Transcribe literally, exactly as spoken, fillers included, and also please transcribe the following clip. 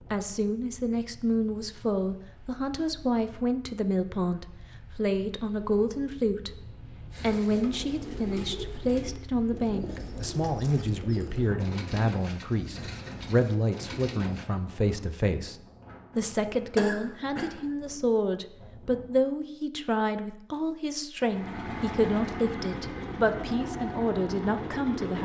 As soon as the next moon was full, the hunter's wife went to the mill pond, played on a golden flute, and when she had finished placed it on the bank. The small images reappeared and the babble increased, red lights flickering from face to face. The second girl handed him the sword, but though he tried with all his strength he could not lift it. But peace and order did not come to the